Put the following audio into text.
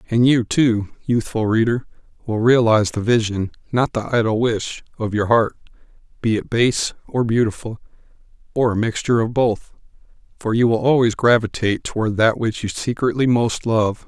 And you too, youthful reader, will realize the vision, not the idle wish, of your heart, be it base or beautiful, or a mixture of both. For you will always gravitate toward that which you secretly most love